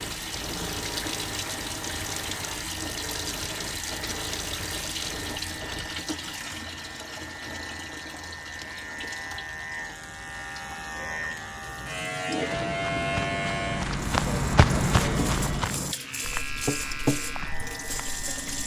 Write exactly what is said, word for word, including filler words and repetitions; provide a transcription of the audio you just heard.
(no speech)